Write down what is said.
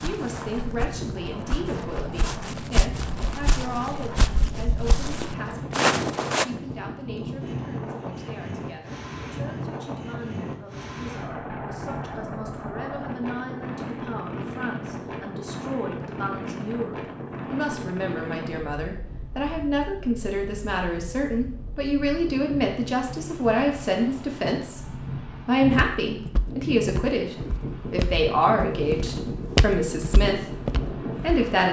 You must think wretchedly indeed of Willoughby, if, after all that has openly passed between you, you can doubt the nature of the terms on which they are together." "The terms which he demanded of his prisoner were such as must forever have annihilated the power of France, and destroyed the balance of Europe." "You must remember, my dear mother, that I have never considered this matter as certain. But you really do admit the justice of what I have said in his defence? I am happy, and he is acquitted, if they are engaged, from Mrs. Smith; and if that